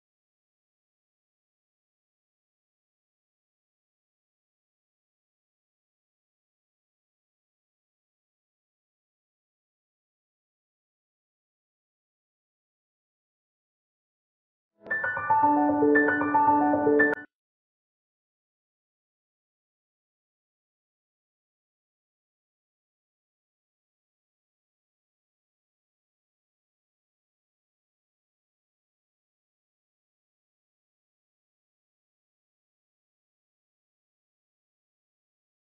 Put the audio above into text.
(no speech)